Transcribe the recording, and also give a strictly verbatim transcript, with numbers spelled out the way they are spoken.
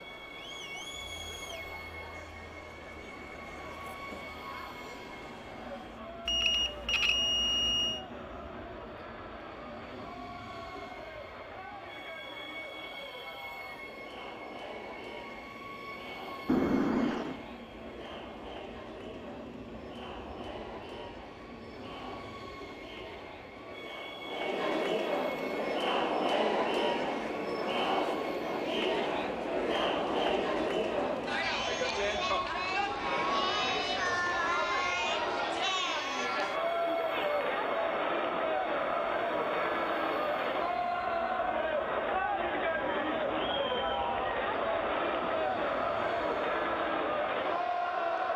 (no speech)